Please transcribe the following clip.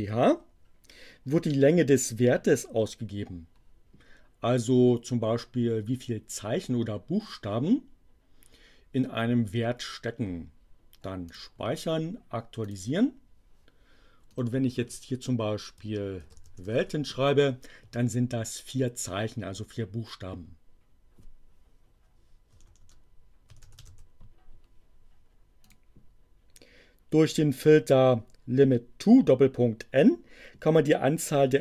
wird die Länge des Wertes ausgegeben. Also zum Beispiel, wie viele Zeichen oder Buchstaben in einem Wert stecken. Dann speichern, aktualisieren. Und wenn ich jetzt hier zum Beispiel Welten schreibe, dann sind das 4 Zeichen, also 4 Buchstaben. Durch den Filter Limit to (n) kann man die Anzahl der